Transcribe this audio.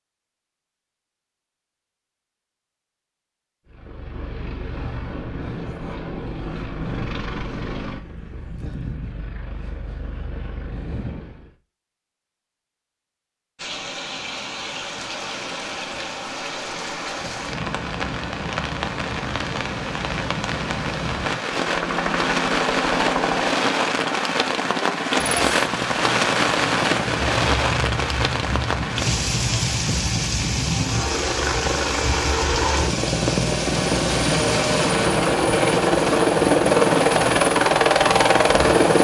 (no speech)